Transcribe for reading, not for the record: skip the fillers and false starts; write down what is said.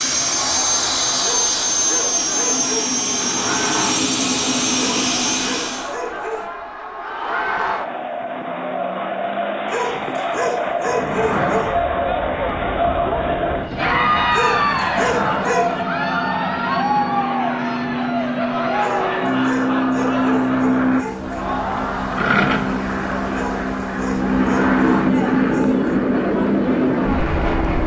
(no speech)